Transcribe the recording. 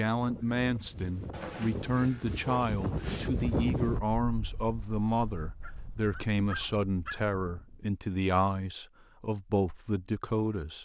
gallant Manston returned the child to the eager arms of the mother, there came a sudden terror into the eyes of both the Dakotas.